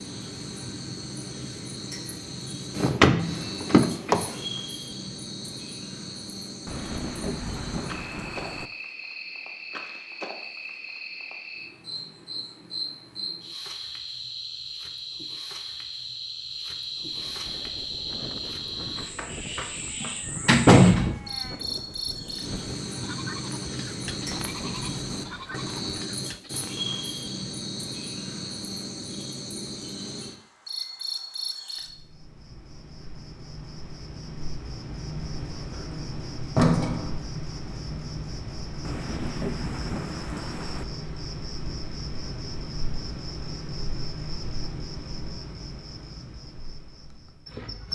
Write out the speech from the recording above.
(no speech)